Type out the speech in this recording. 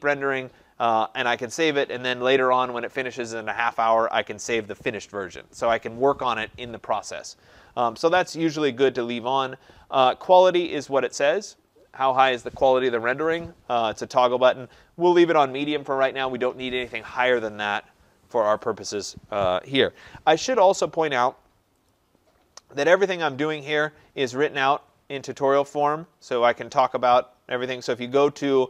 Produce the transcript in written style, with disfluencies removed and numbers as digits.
rendering, and I can save it, and then later on when it finishes in a half hour, I can save the finished version. So I can work on it in the process. So that's usually good to leave on. Quality is what it says. How high is the quality of the rendering? It's a toggle button. We'll leave it on medium for right now. We don't need anything higher than that for our purposes here. I should also point out that everything I'm doing here is written out in tutorial form, so I can talk about everything. So if you go to